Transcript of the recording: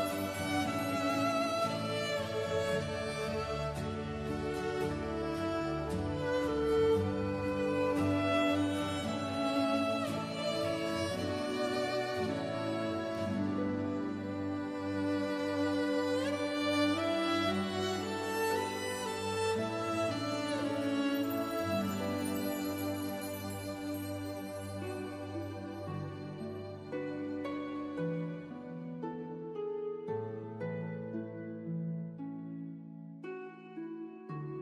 (no speech)